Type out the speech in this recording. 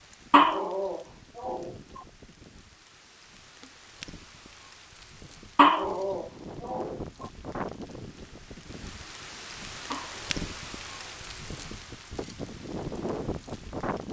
(no speech)